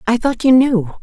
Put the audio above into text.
I thought you knew.